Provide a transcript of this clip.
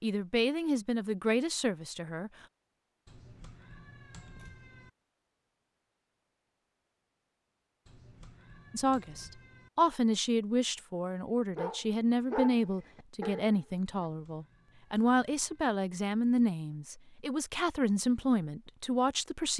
Either bathing has been of the greatest service to her, since August. Often as she had wished for and ordered it, she had never been able to get anything tolerable. And while Isabella examined the names, it was Catherine's employment to watch the proceedings